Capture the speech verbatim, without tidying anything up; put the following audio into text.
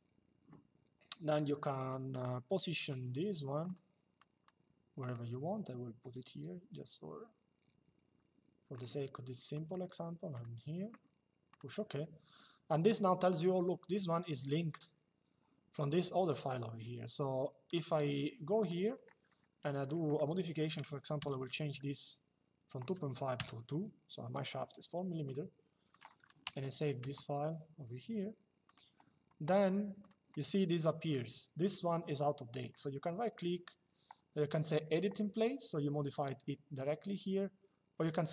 Then you can uh, position this one wherever you want. I will put it here just for for the sake of this simple example, and here push OK, and this now tells you, oh look, this one is linked from this other file over here. So if I go here and I do a modification, for example, I will change this from two point five to two, so my shaft is four millimeter, and I save this file over here, then you see this appears. This one is out of date, so you can right click, you can say edit in place, so you modify it directly here, or you can